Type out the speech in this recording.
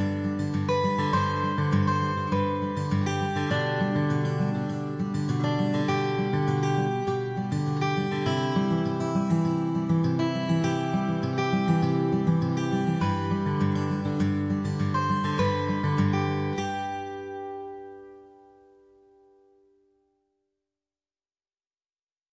(no speech)